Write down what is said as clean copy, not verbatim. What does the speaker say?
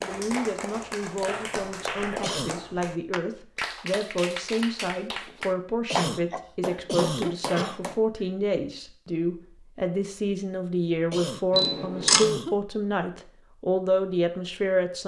The moon does not revolve upon its own axis like the Earth, therefore the same side for a portion of it is exposed to the sun for 14 days. Dew at this season of the year will form on a still autumn night, although the atmosphere at